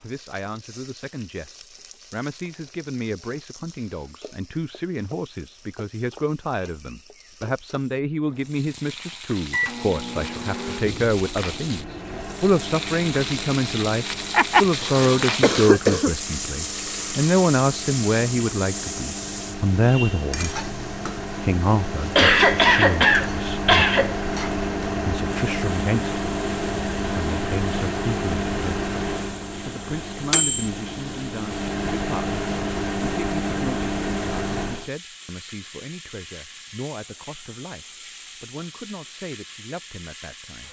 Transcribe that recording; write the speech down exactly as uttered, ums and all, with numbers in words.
To this I answered with a second jest. Rameses has given me a brace of hunting dogs and two Syrian horses because he has grown tired of them. Perhaps some day he will give me his mistress too. Of course, I shall have to take her with other things. Full of suffering does he come into life, full of sorrow does he go to his resting place, and no one asks him where he would like to be. And therewithal, King Arthur touched shield he's a fisher against him, and they came so quickly together. But the prince commanded the musicians and dancers to depart, and taking his notice of the time, he said, Rameses for any treasure, nor at the cost of life. But one could not say that she loved him at that time.